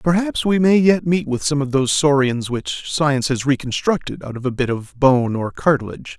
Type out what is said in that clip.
Perhaps we may yet meet with some of those saurians which science has reconstructed out of a bit of bone or cartilage.